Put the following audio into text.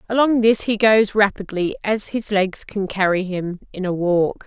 Along this he goes rapidly, as his legs can carry him in a walk.